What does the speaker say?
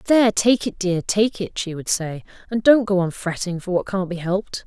"There, take it, dear, take it," she would say, "and don't go on fretting for what can't be helped.